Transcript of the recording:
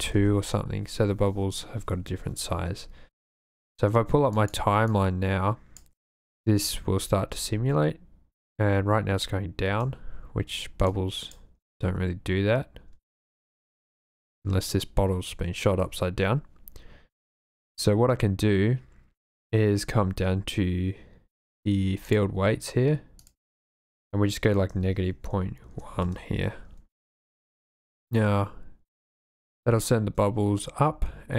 2 or something, so the bubbles have got a different size. So if I pull up my timeline now, this will start to simulate, and right now it's going down, which bubbles don't really do that unless this bottle's been shot upside down. So what I can do is come down to the field weights here, and we just go like -0.1 here. Now that'll send the bubbles up,